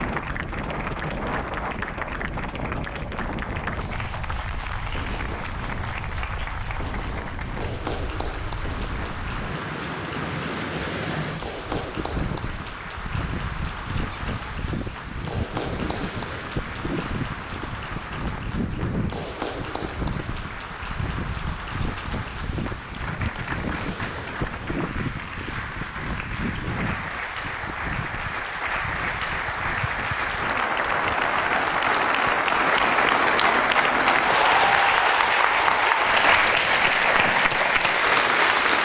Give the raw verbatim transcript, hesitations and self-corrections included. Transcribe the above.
(no speech)